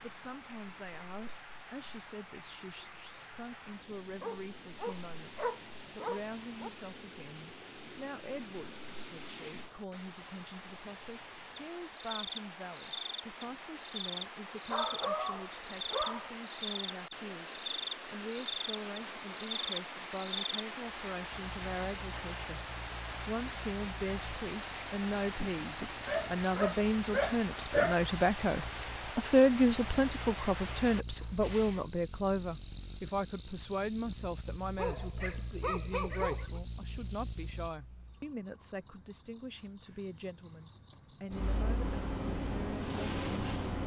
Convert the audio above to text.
But sometimes they are. As she said this, she sunk into a reverie for a few moments, but rousing herself again, "Now, Edward," said she, calling his attention to the prospect, "here is Barton Valley. Precisely similar is the chemical action which takes place on the soil of our fields, and we accelerate and increase it by the mechanical operations of our agriculture. One field bears wheat and no peas, another beans or turnips but no tobacco. A third gives a plentiful crop of turnips but will not bear clover. If I could persuade myself that my manners were perfectly easy and graceful, I should not be shy." In a few minutes they could distinguish him to be a gentleman, and in a moment afterwards Miriam heard him